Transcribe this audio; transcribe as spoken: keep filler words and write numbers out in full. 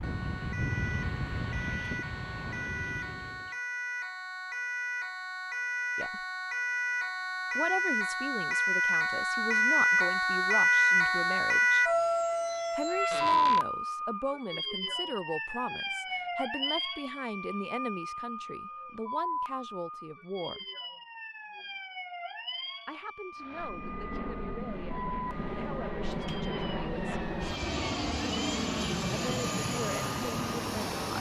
Whatever his feelings for the Countess, he was not going to be rushed into a marriage. Henry Smallnose, a bowman of considerable promise, had been left behind in the enemy's country, the one casualty of war. I happen to know that the King of Euralia, however, she's the chosen one, and then if you were anything with my God.